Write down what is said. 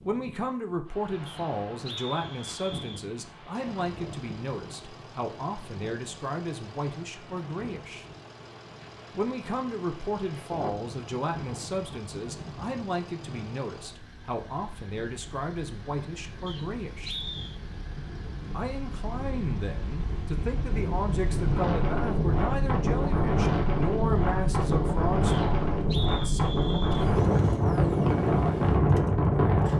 When we come to reported falls of gelatinous substances, I'd like it to be noticed how often they are described as whitish or grayish. When we come to reported falls of gelatinous substances, I'd like it to be noticed how often they are described as whitish or grayish. I incline, then, to think that the objects that fell in Bath were neither jellyfish nor masses of frog spawn, but